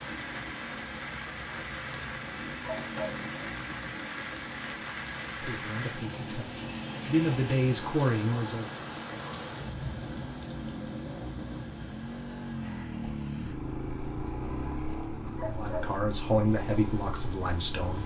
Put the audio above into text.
The end of the day's quarrying was over. Black cars hauling the heavy blocks of limestone.